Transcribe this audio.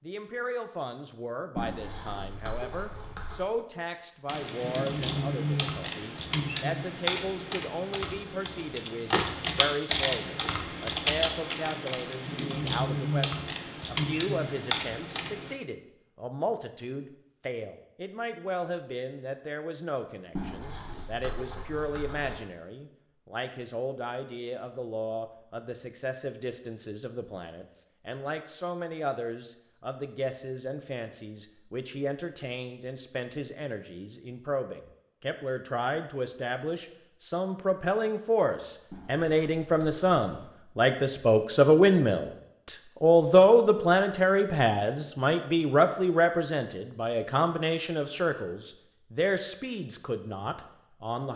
The imperial funds were, by this time, however, so taxed by wars and other difficulties that the tables could only be proceeded with very slowly, a staff of calculators being out of the question. A few of his attempts succeeded, a multitude failed. It might well have been that there was no connection, that it was purely imaginary, like his old idea of the law of the successive distances of the planets, and like so many others of the guesses and fancies which he entertained and spent his energies in probing. Kepler tried to establish some propelling force emanating from the sun, like the spokes of a windmill. Although the planetary paths might be roughly represented by a combination of circles, their speeds could not, on the